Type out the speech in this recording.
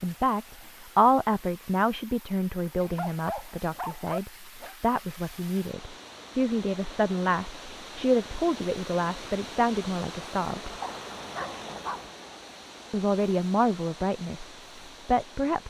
In fact, all efforts now should be turned toward building him up, the doctor said. That was what he needed. Susan gave a sudden laugh. She would have told you it was a laugh, but it sounded more like a sob. It was already a marvel of brightness, but perhaps